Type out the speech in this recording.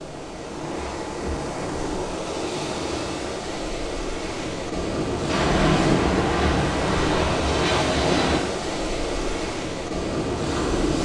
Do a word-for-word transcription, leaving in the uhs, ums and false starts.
(no speech)